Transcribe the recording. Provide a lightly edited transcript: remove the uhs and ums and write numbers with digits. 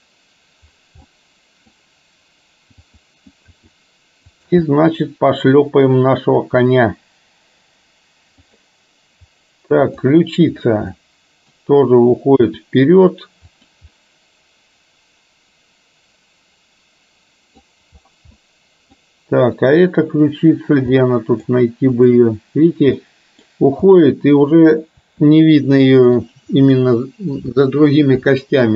И значит пошлепаем нашего коня. Так, ключица тоже уходит вперед. Так, а эта ключица, где она тут, найти бы ее? Видите, уходит и уже не видно ее именно за другими костями.